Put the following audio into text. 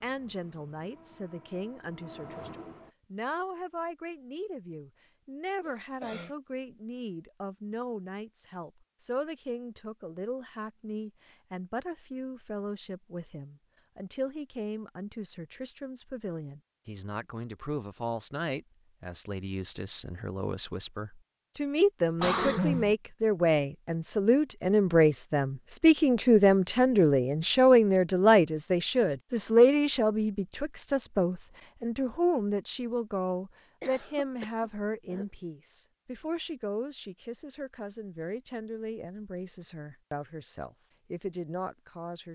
"And, gentle knight," said the king unto Sir Tristram, "now have I great need of you; never had I so great need of no knight's help." So the king took a little hackney and but a few fellowship with him, until he came unto Sir Tristram's pavilion. "He's not going to prove a false knight?" asked Lady Eustace in her lowest whisper. To meet them they quickly make their way, and salute and embrace them, speaking to them tenderly, and showing their delight as they should. "This lady shall be betwixt us both, and to whom that she will go, let him have her in peace." Before she goes she kisses her cousin very tenderly and embraces her about herself. If it did not cause her